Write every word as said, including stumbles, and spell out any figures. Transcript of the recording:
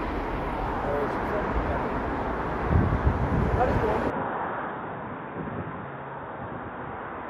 (no speech)